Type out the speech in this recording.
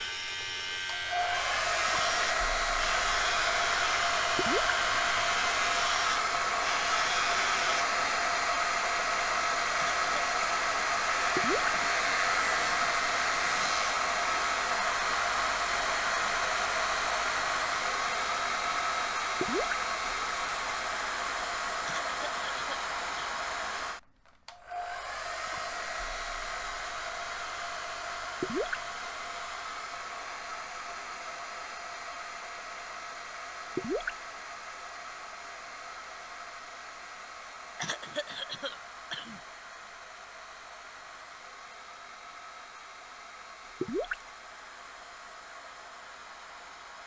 (no speech)